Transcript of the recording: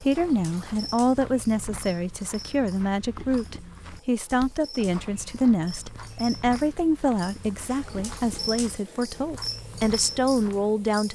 Peter now had all that was necessary to secure the magic root. He stopped up the entrance to the nest, and everything fell out exactly as Blaze had foretold. And a stone rolled down to